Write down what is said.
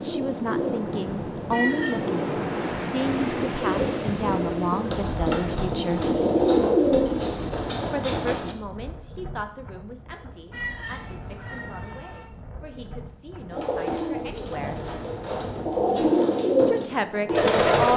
She was not thinking, only looking, seeing into the past and down the long vista of the future. For the first moment, he thought the room was empty, and his vixen got away, for he could see no sign of her anywhere. Mr. Tebrick